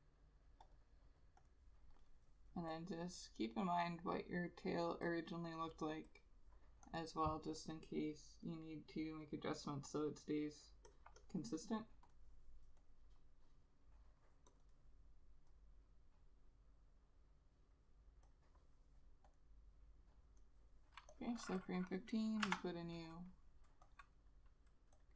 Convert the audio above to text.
And then just keep in mind what your tail originally looked like as well, just in case you need to make adjustments so it stays consistent. Okay, so frame 15, we put a new